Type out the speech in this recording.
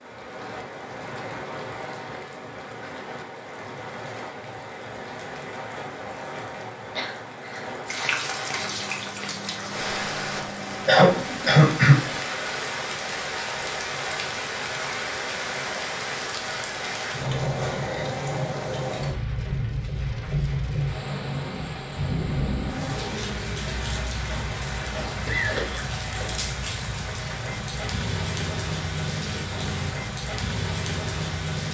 (no speech)